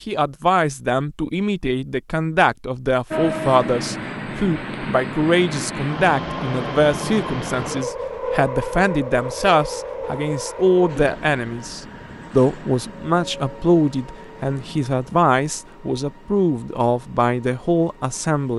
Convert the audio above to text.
he advised them to imitate the conduct of their forefathers, who, by courageous conduct in adverse circumstances, had defended themselves against all their enemies. Though was much applauded, and his advice was approved of by the whole assembly.